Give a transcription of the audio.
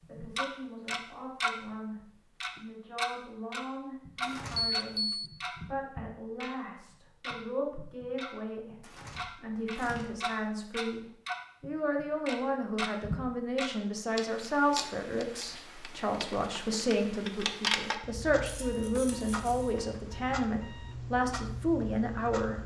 The position was an awkward one, and the jaws long and tiring. But at last the rope gave way, and he found his hands free. "You are the only one who had the combination besides ourselves, Fredericks," Charles Rush was saying to the bookkeeper. The search through the rooms and hallways of the tenement lasted fully an hour.